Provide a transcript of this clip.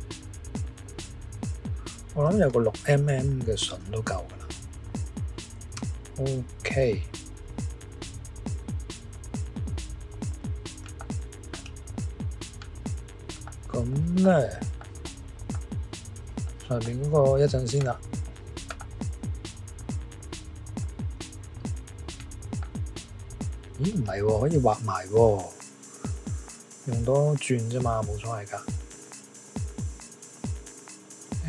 我諗有個6mm 嘅筍都夠㗎啦。OK。咁咧，上面嗰個一陣先啦。咦，唔係喎，可以畫埋喎，用多轉啫嘛，冇所謂㗎。